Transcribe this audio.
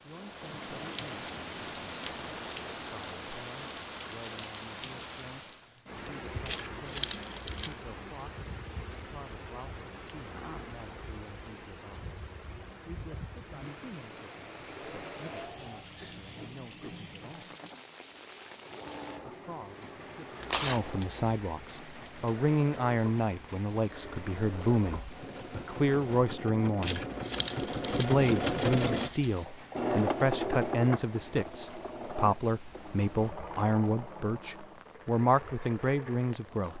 Snow from the sidewalks, a ringing iron night when the lakes could be heard booming, a clear, roistering morning. The blades gleamed steel, and the fresh-cut ends of the sticks, poplar, maple, ironwood, birch, were marked with engraved rings of growth.